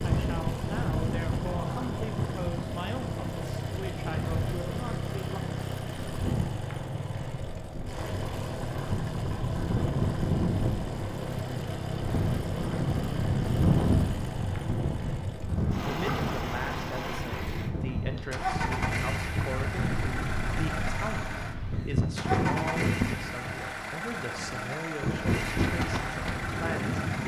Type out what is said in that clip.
I shall now therefore humbly propose my own office, which I hope will not be long. Amidst the last episode, the entrance to the House corridor, the tower is a strong subject. I heard the scenario shows traces of planets